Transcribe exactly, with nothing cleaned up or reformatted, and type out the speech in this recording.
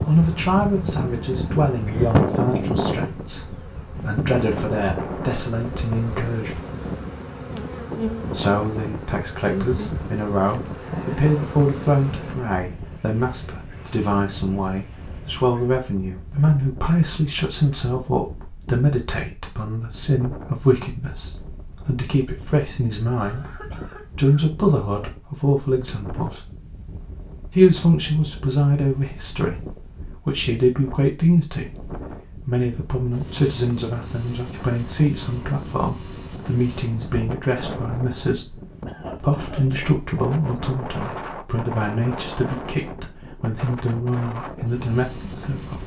One of a tribe of savages dwelling beyond the financial straits, and dreaded for their desolating incursion. So the tax collectors, in a row, appeared before the throne to pray their master to devise some way to swell the revenue. A man who piously shuts himself up to meditate upon the sin of wickedness, and to keep it fresh in his mind, joins a brotherhood of awful examples, he whose function was to preside over history, which he did with great dignity, many of the prominent citizens of Athens occupying seats on the platform, the meetings being addressed by Messrs. Puft, Indestructible, or Tom Tom, bred by nature to be kicked when things go wrong in the domestic circle.